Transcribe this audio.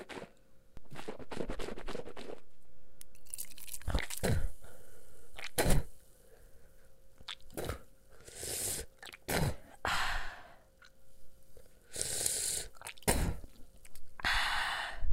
(no speech)